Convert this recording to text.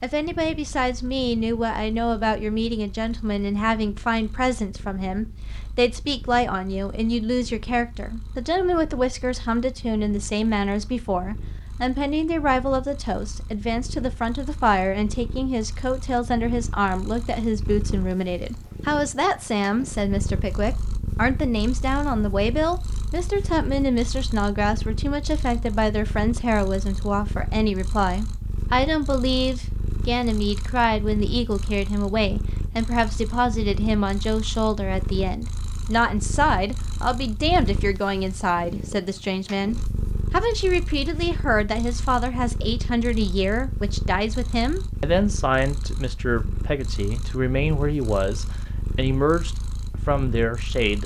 If anybody besides me knew what I know about your meeting a gentleman and having fine presents from him, they'd speak light on you, and you'd lose your character." The gentleman with the whiskers hummed a tune in the same manner as before, and pending the arrival of the toast, advanced to the front of the fire, and taking his coat-tails under his arm, looked at his boots and ruminated. "How is that, Sam?" said Mr. Pickwick. "Aren't the names down on the waybill?" Mr. Tupman and Mr. Snodgrass were too much affected by their friend's heroism to offer any reply. "I don't believe Ganymede cried when the eagle carried him away, and perhaps deposited him on Joe's shoulder at the end." "Not inside? I'll be damned if you're going inside," said the strange man. "Haven't you repeatedly heard that his father has 800 a year, which dies with him?" I then signed to Mr. Peggotty to remain where he was, and emerged from their shade